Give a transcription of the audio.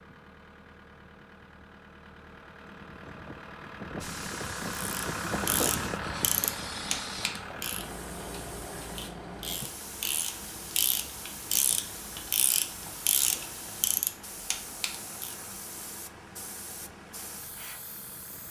(no speech)